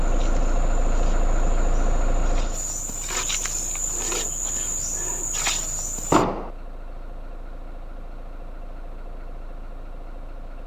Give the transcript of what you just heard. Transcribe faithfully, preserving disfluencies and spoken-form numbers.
(no speech)